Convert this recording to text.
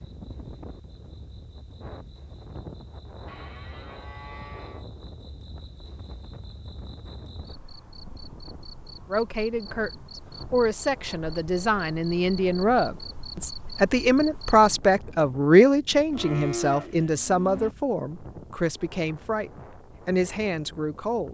Brocaded curtains, or a section of the design in the Indian rug. At the imminent prospect of really changing himself into some other form, Chris became frightened, and his hands grew cold.